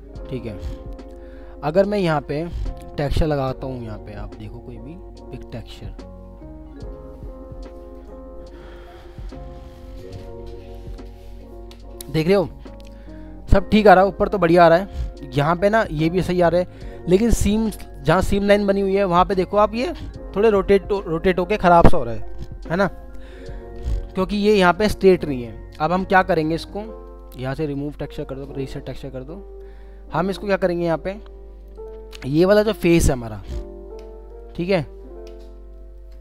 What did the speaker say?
ठीक है। अगर मैं यहाँ पे टेक्सचर लगाता हूँ, यहाँ पे आप देखो कोई भी पिक टेक्सचर, देख रहे हो सब ठीक आ रहा है, ऊपर तो बढ़िया आ रहा है, यहाँ पे ना ये भी सही आ रहा है, लेकिन सीम जहाँ सीम लाइन बनी हुई है वहाँ पे देखो आप ये थोड़े रोटेट होके ख़राब सा हो रहा है ना, क्योंकि ये यहाँ पे स्ट्रेट नहीं है। अब हम क्या करेंगे, इसको यहाँ से रिमूव टेक्सचर कर दो, रीसेट टेक्सचर कर दो। हम इसको क्या करेंगे, यहाँ पे ये वाला जो फेस है हमारा, ठीक है,